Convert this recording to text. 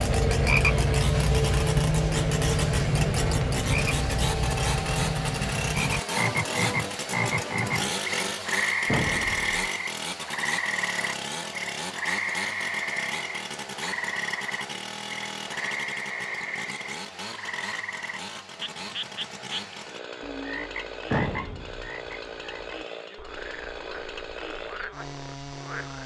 (no speech)